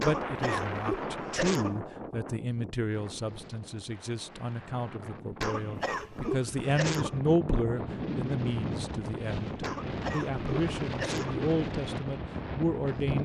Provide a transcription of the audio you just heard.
But it is not true that the immaterial substances exist on account of the corporeal, because the end is nobler than the means to the end. The apparitions in the Old Testament were ordained